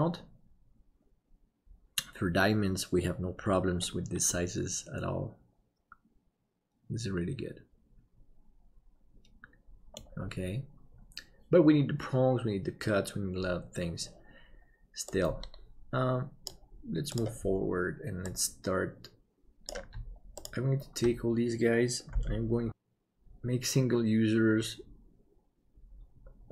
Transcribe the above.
For diamonds, we have no problems with these sizes at all. This is really good. Okay, but we need the prongs, we need the cuts, we need a lot of things still. Let's move forward and let's start. I'm going to take all these guys. I'm going to make single users